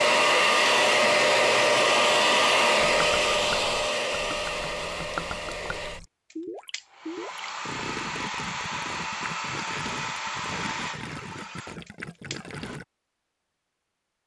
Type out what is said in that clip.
(no speech)